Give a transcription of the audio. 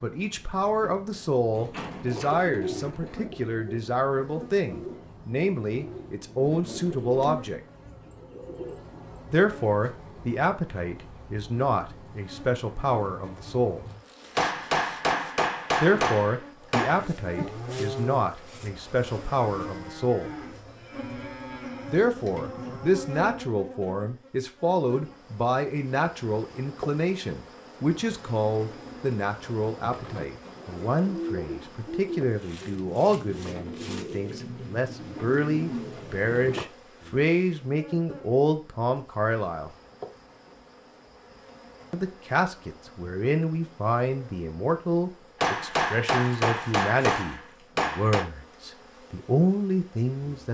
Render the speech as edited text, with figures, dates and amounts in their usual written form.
But each power of the soul desires some particular desirable thing, namely, its own suitable object. Therefore the appetite is not a special power of the soul. Therefore the appetite is not a special power of the soul. Therefore this natural form is followed by a natural inclination, which is called the natural appetite. The one phrase particularly do all good men, methinks, less burly, bearish, phrase-making old Tom Carlyle. The caskets wherein we find the immortal expressions of humanity, words, the only things that